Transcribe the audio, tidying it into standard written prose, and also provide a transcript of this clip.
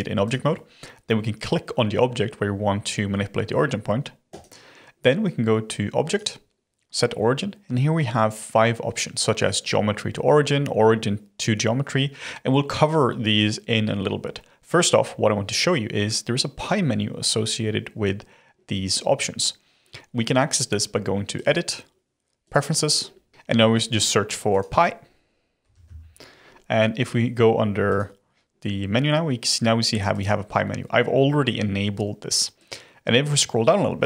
in object mode. Then we can click on the object where we want to manipulate the origin point. Then we can go to Object, Set Origin, and here we have 5 options, such as Geometry to Origin, Origin to Geometry, and we'll cover these in a little bit. First off, what I want to show you is there's a pie menu associated with these options. We can access this by going to Edit, Preferences, and now we just search for pie. And if we go under the menu now, we see how we have a pie menu. I've already enabled this. And if we scroll down a little bit,